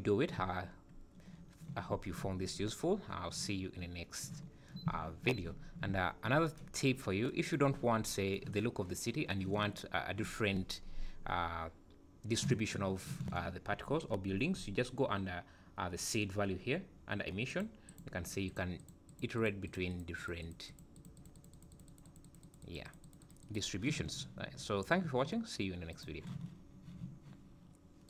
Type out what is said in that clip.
do it. I hope you found this useful. I'll see you in the next video. And another tip for you, if you don't want, say, the look of the city and you want a different distribution of the particles or buildings, you just go under the seed value here under emission. You can see you can iterate between different distributions. So thank you for watching. See you in the next video.